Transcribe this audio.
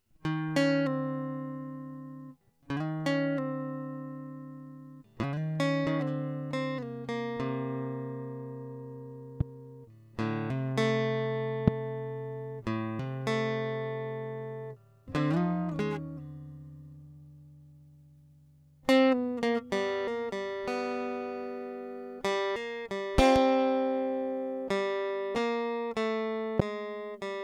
(no speech)